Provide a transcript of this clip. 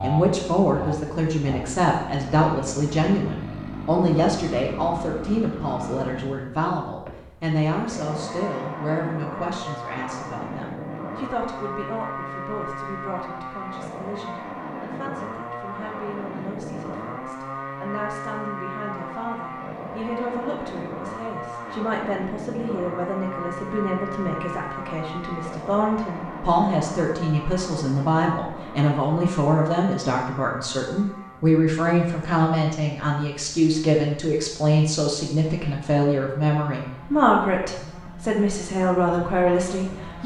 and which forward does the clergyman accept as doubtlessly genuine? Only yesterday, all 13 of Paul's letters were infallible, and they are so still wherever no questions are asked about them. You thought it would be awkward for both to be brought into conscious collision, and fancied that from her being on the low seat at first, and now standing behind her father, he had overlooked her in his haste. She might then possibly hear whether Nicholas had been able to make his application to Mr. Thornton. Paul has 13 epistles in the Bible, and of only 4 of them is Dr. Barton certain. We refrain from commenting on the excuse given to explain so significant a failure of memory. Margaret, said Mrs. Hale rather querulously,